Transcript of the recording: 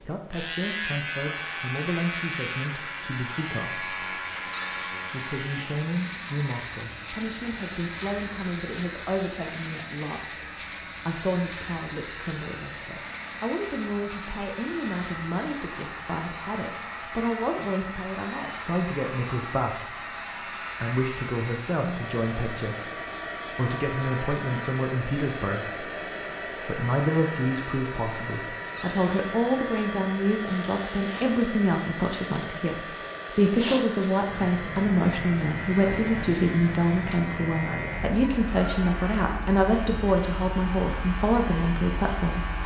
Cut texture transfers from overland segment to the C-card. Recording training, New Moscow. Punishment has been slow in coming, but it has overtaken me at last. I saw his proud lips tremble as I said, I would have been willing to pay any amount of money for this if I had had it, but I wasn't willing to pay what I had. Trying to get Nicholas back, and wished to go herself to join Petya, or to get an appointment somewhere in Petersburg, but neither of these proved possible. I told her all the Greendown news and gossip and everything else I thought she'd like to hear. The official was a white-faced, unemotional man who went through his duties in a dull, mechanical way. At Euston Station I got out, and I left a boy to hold my horse and followed them onto the platform.